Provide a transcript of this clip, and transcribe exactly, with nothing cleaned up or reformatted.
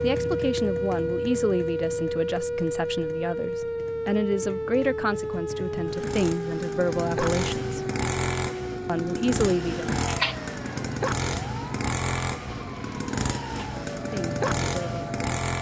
The explication of one will easily lead us into a just conception of the others, and it is of greater consequence to attend to things than to verbal appellations. One will easily lead us things than to verbal appellations.